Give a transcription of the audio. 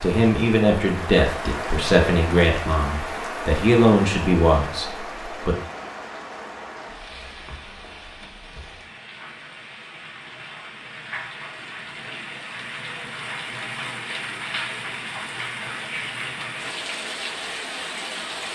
To him even after death did Persephone grant mine, that he alone should be wise. But